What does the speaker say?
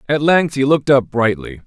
At length he looked up brightly.